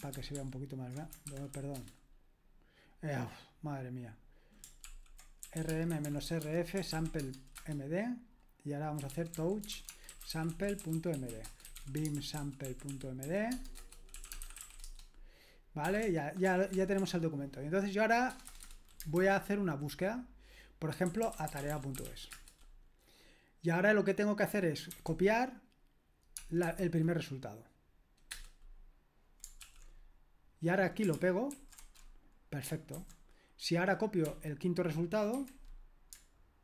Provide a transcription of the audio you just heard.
para que se vea un poquito más grande. Perdón. Madre mía. rm-rf sample md y ahora vamos a hacer touch sample.md, beam sample.md, vale, ya tenemos el documento. Y entonces yo ahora voy a hacer una búsqueda, por ejemplo a tarea.es, y ahora lo que tengo que hacer es copiar el primer resultado y ahora aquí lo pego. Perfecto. Si ahora copio el quinto resultado,